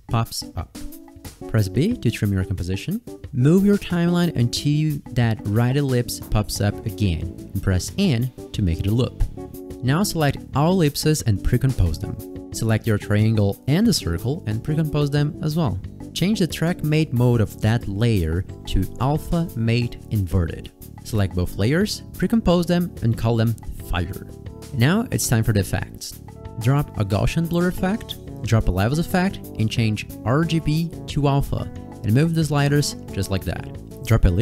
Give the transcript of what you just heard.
pops up. Press B to trim your composition. Move your timeline until that right ellipse pops up again, and press N to make it a loop. Now select all ellipses and pre-compose them. Select your triangle and the circle and pre-compose them as well. Change the track mate mode of that layer to alpha mate inverted. Select both layers, pre-compose them, and call them fire. Now it's time for the effects. Drop a Gaussian blur effect, drop a levels effect, and change RGB to alpha, and move the sliders just like that. Drop a